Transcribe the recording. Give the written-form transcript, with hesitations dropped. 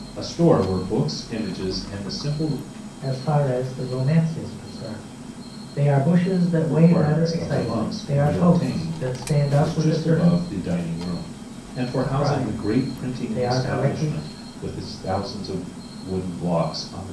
A store where books, images, and the simple... As far as the romance is concerned, they are bushes that wave at us excitement. They are posts that stand up with a certain... above the dining room, and for housing the great printing establishment with its thousands of wooden blocks on the